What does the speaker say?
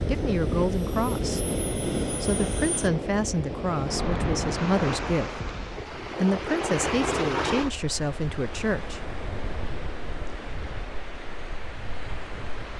Give me your golden cross." So the prince unfastened the cross, which was his mother's gift, and the princess hastily changed herself into a church.